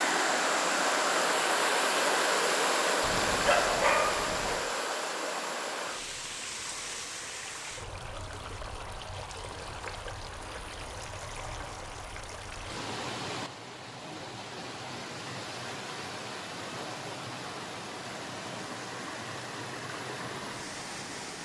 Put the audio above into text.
(no speech)